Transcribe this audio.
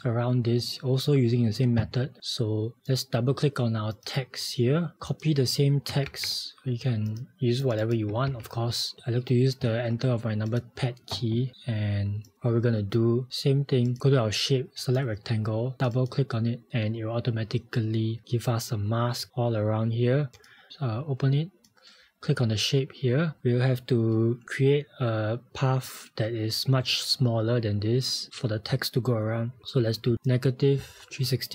around this also using the same method. So let's double click on our text here, copy the same text. You can use whatever you want, of course. I like to use the enter of my number pad key, and what we're gonna do, same thing, go to our shape, select rectangle, double click on it, and it will automatically give us a mask all around here. So open it, click on the shape here. We'll have to create a path that is much smaller than this for the text to go around. So let's do -360.